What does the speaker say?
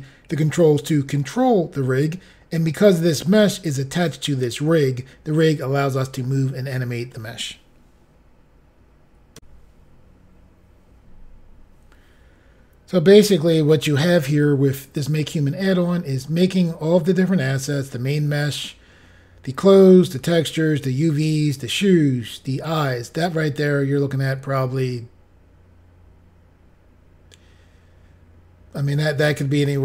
the controls to control the rig. And because this mesh is attached to this rig, the rig allows us to move and animate the mesh. So basically what you have here with this Make Human add-on is making all of the different assets, the main mesh, the clothes, the textures, the UVs, the shoes, the eyes. That right there, you're looking at probably, I mean, that could be anywhere.